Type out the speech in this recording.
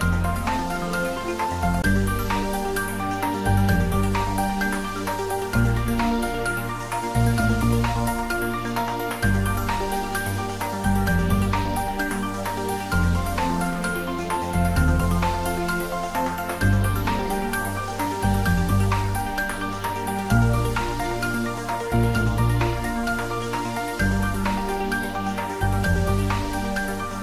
(no speech)